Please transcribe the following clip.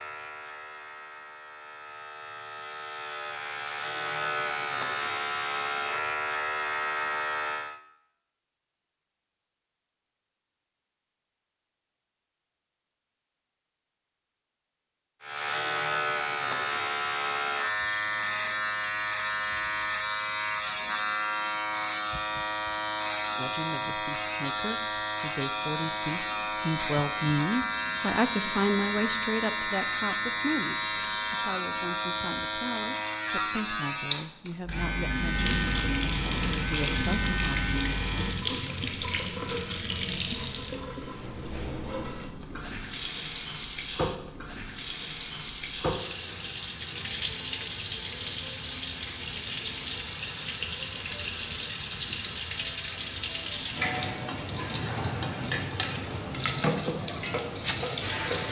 Legend of the Peacemaker is a 40 feet and 12 moon. Why, I could find my way straight up to that top this moment if I was once inside the tower. But think, my boy, you have not yet measured the excitement of it.